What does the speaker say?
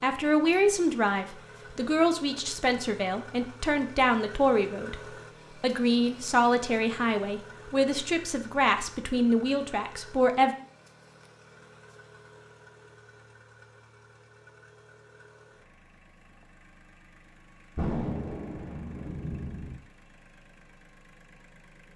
After a wearisome drive, the girls reached Spencervale and turned down the Torrey Road, a green, solitary highway where the strips of grass between the wheel tracks bore